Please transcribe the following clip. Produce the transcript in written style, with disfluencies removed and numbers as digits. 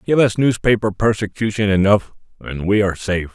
Give us newspaper persecution enough, and we are safe.